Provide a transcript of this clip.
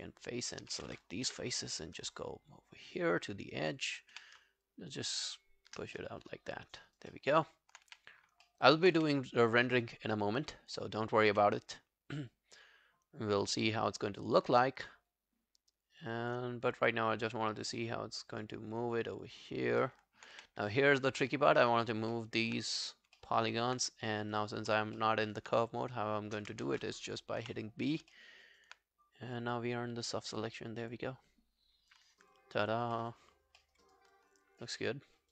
second face and select these faces and just go over here to the edge. Let's just push it out like that. There we go. I'll be doing the rendering in a moment, so don't worry about it. We'll see how it's going to look like. But right now I just wanted to see how it's going to move it over here. Now here's the tricky part. I wanted to move these polygons, and now since I'm not in the curve mode, how I'm going to do it is just by hitting B. And now we are in the soft selection. There we go. Ta-da! Looks good.